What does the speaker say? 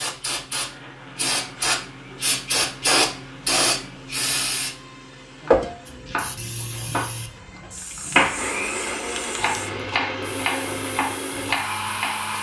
(no speech)